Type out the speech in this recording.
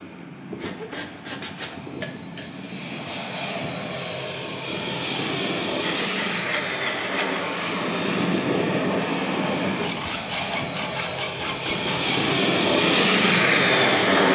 (no speech)